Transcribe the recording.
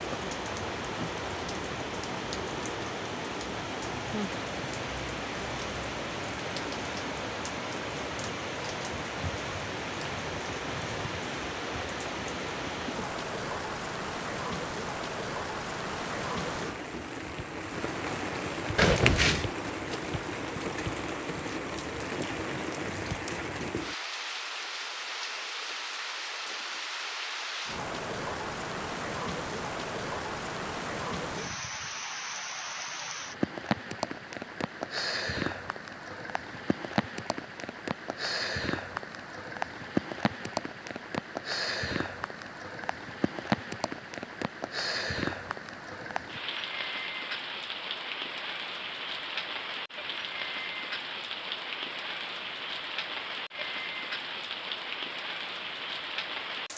(no speech)